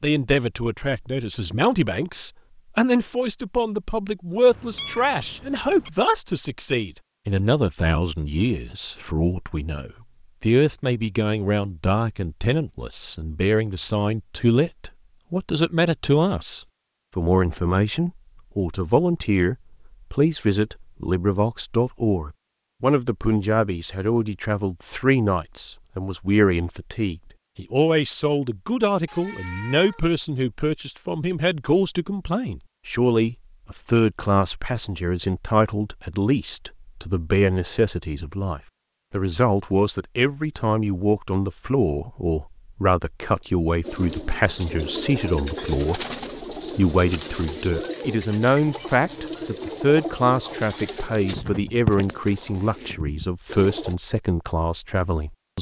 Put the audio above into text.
They endeavour to attract notice as mountebanks, and then foist upon the public worthless trash, and hope thus to succeed. In another 1,000 years, for aught we know, the earth may be going round dark and tenantless, and bearing the sign "To Let." What does it matter to us? For more information, or to volunteer, please visit LibriVox.org. One of the Punjabis had already travelled 3 nights, and was weary and fatigued. He always sold a good article, and no person who purchased from him had cause to complain. Surely a third-class passenger is entitled at least to the bare necessities of life. The result was that every time you walked on the floor, or rather cut your way through the passengers seated on the floor, you waded through dirt. It is a known fact that the third-class traffic pays for the ever-increasing luxuries of first- and second-class travelling.